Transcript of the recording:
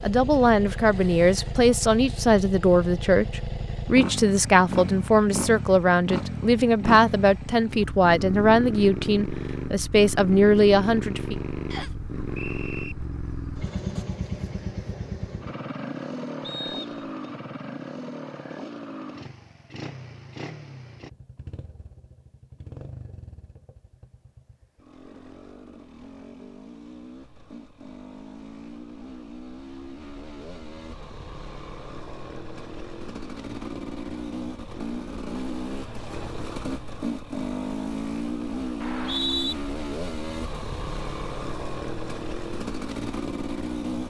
A double line of carbineers, placed on each side of the door of the church, reached to the scaffold and formed a circle around it, leaving a path about 10 feet wide, and around the guillotine a space of nearly 100 feet.